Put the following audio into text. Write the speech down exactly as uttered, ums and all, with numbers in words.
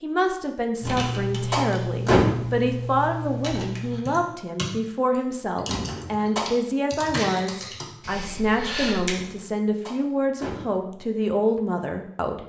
He must have been suffering terribly, but he thought of the women who loved him before himself, and, busy as I was, I snatched a moment to send a few words of hope to the old mother.